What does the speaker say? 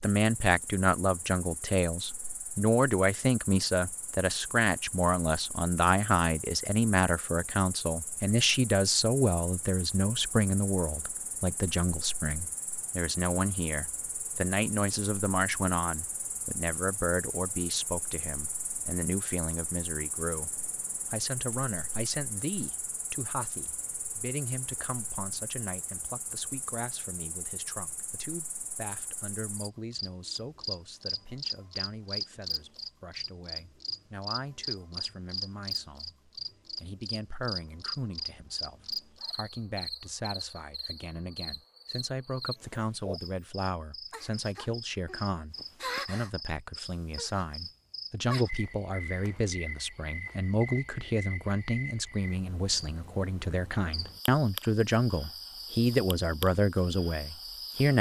The Man Pack do not love jungle tales, nor do I think, Misa, that a scratch, more or less, on thy hide is any matter for a council, and this she does so well that there is no spring in the world like the jungle spring. There is no one here. The night noises of the marsh went on, but never a bird or beast spoke to him, and the new feeling of misery grew. I sent a runner, I sent thee, to Hathi, bidding him to come upon such a night and pluck the sweet grass for me with his trunk. The two baffed under Mowgli's nose so close that a pinch of downy white feathers brushed away. Now I, too, must remember my song. And he began purring and crooning to himself, harking back dissatisfied again and again. Since I broke up the council of the Red Flower, since I killed Shere Khan, none of the pack could fling me aside. The jungle people are very busy in the spring, and Mowgli could hear them grunting and screaming and whistling according to their kind. Challenge through the jungle. He that was our brother goes away. Here now.